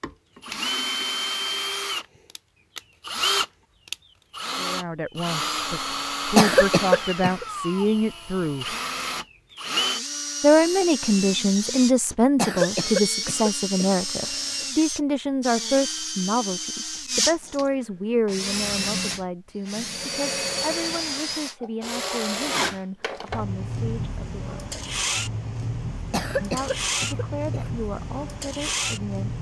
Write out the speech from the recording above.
Out at once, but Cooper talked about seeing it through. There are many conditions indispensable to the success of a narrative. These conditions are first, novelty. The best stories weary when they are multiplied too much because everyone wishes to be an actor in his turn upon the stage of the world. Doubt, declare that you are altogether ignorant